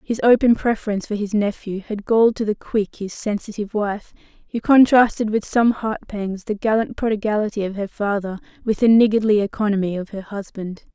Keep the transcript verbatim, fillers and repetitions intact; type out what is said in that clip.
His open preference for his nephew had galled to the quick his sensitive wife, who contrasted with some heart pangs the gallant prodigality of her father with the niggardly economy of her husband.